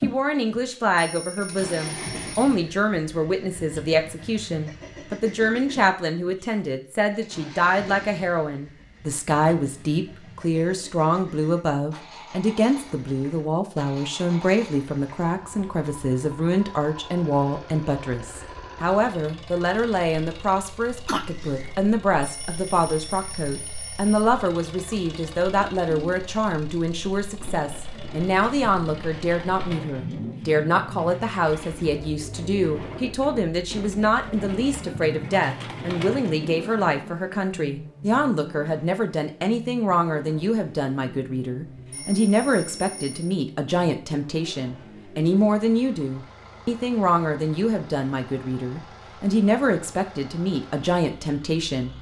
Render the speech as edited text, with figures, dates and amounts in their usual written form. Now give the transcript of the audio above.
She wore an English flag over her bosom. Only Germans were witnesses of the execution, but the German chaplain who attended said that she died like a heroine. The sky was deep, clear, strong blue above, and against the blue the wallflowers shone bravely from the cracks and crevices of ruined arch and wall and buttress. However, the letter lay in the prosperous pocketbook in the breast of the father's frock-coat, and the lover was received as though that letter were a charm to ensure success. And now the onlooker dared not meet her, dared not call at the house as he had used to do. He told him that she was not in the least afraid of death, and willingly gave her life for her country. The onlooker had never done anything wronger than you have done, my good reader, and he never expected to meet a giant temptation, any more than you do. Anything wronger than you have done, my good reader, and he never expected to meet a giant temptation.